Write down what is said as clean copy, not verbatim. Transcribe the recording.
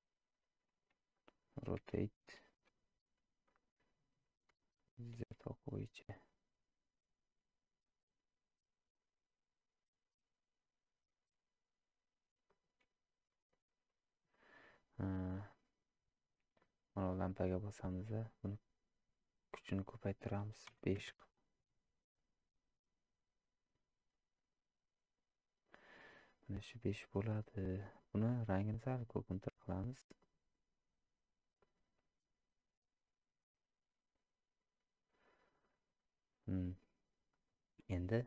rotate Z около mana lampaga bosamiz, buni kuchini ko'paytiramiz 5 qilib. Mana shu 5 bo'ladi. Buni rangini sal ko'pintir qilamiz. Endi